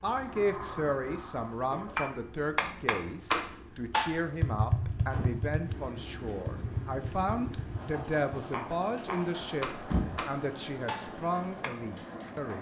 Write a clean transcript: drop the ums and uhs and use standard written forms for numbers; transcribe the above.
I gave Suri some rum from the Turk's case to cheer him up, and we went on shore. I found that there was a bulge in the ship and that she had sprung a leak.